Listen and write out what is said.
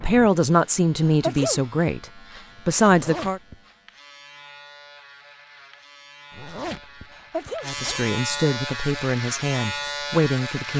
Peril does not seem to me to be so great. Besides, the tapestry and stood with the paper in his hand, waiting for the king.